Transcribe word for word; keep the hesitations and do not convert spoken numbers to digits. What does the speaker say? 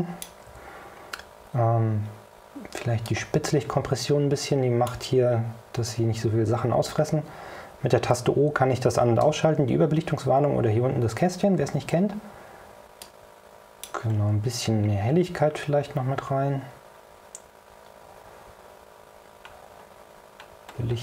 Ähm, vielleicht die Spitzlichtkompression ein bisschen, die macht hier, dass sie nicht so viele Sachen ausfressen. Mit der Taste O kann ich das an- und ausschalten, die Überbelichtungswarnung oder hier unten das Kästchen, wer es nicht kennt. Genau, ein bisschen mehr Helligkeit vielleicht noch mit rein.